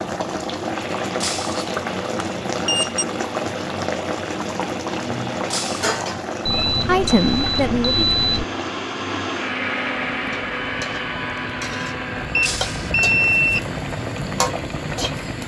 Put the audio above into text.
Item that will be cut.